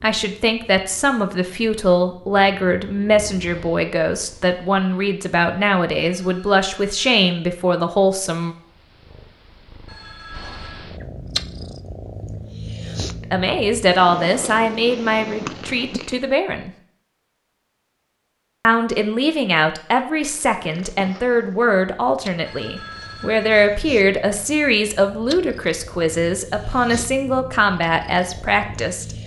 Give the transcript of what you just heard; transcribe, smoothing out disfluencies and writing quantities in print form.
I should think that some of the futile, laggard messenger boy ghosts that one reads about nowadays would blush with shame before the wholesome Amazed at all this, I made my retreat to the Baron. Found in leaving out every second and third word alternately, where there appeared a series of ludicrous quizzes upon a single combat as practiced,